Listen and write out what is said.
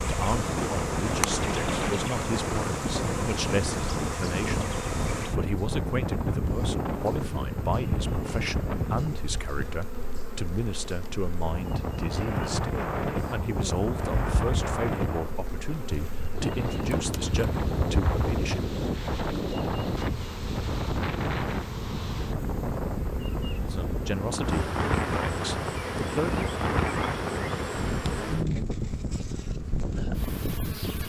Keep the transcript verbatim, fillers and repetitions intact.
To argue on religious status was not his province, much less his inclination, but he was acquainted with a person qualified by his profession and his character to minister to a mind diseased, and he resolved on the first favourable opportunity to introduce this gentleman to her ladyship. Some generosity, thanks. The clergy.